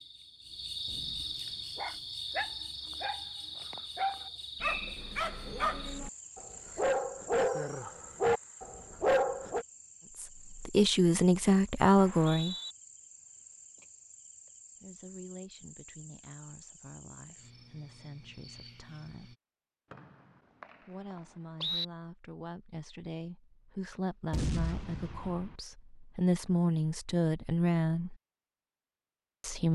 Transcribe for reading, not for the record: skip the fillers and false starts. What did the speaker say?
The issue is an exact allegory. There's a relation between the hours of our life and the centuries of time. What else am I who laughed or wept yesterday, who slept last night like a corpse, and this morning stood and ran?